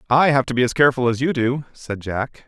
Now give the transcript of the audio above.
"I have to be as careful as you do," said Jack.